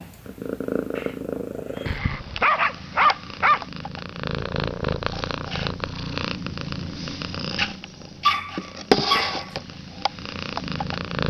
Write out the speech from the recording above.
(no speech)